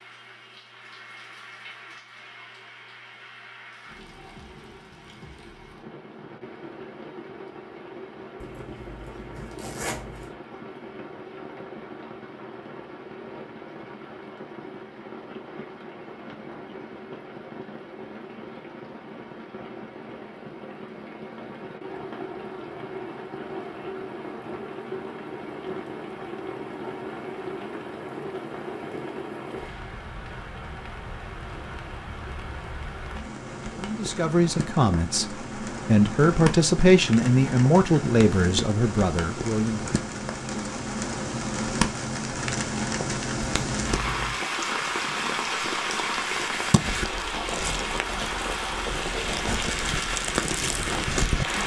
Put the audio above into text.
Discoveries of comets, and her participation in the immortal labors of her brother, William.